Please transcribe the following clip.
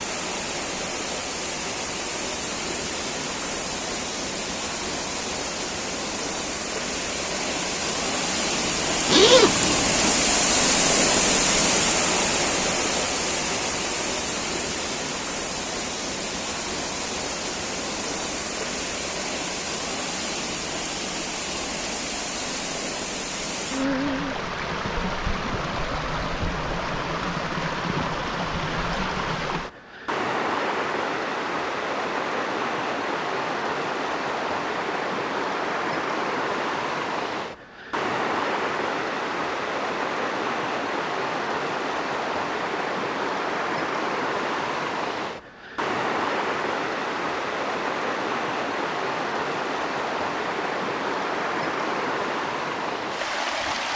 (no speech)